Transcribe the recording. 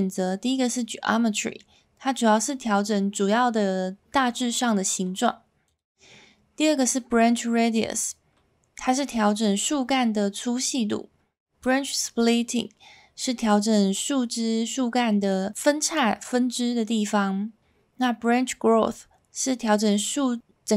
选择第一个是 geometry， 它主要是调整主要的大致上的形状。第二个是 branch radius， 它是调整树干的粗细度。branch splitting 是调整树枝、树干的分叉、分支的地方。那 branch growth 是调整整